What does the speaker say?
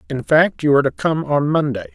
In fact, you are to come on Monday.